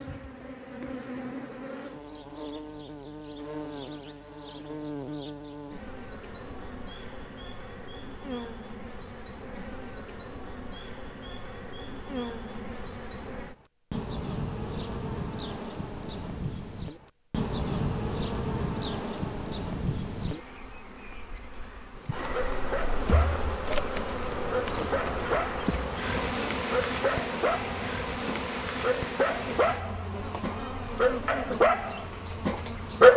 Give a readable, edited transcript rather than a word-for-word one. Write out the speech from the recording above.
(no speech)